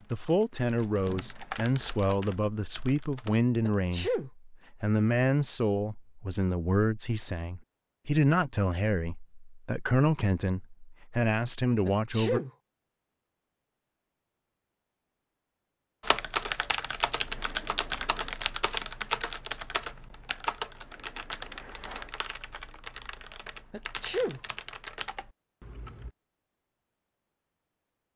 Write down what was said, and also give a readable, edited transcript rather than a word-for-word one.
The full tenor rose and swelled above the sweep of wind and rain, and the man's soul was in the words he sang. He did not tell Harry that Colonel Kenton had asked him to watch over...